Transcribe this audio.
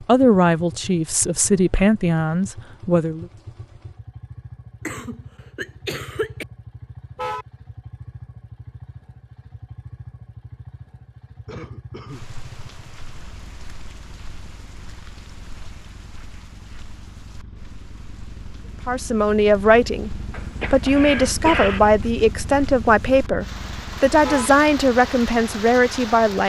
other rival chiefs of city pantheons, whether parsimony of writing, but you may discover by the extent of my paper that I design to recompense rarity by light.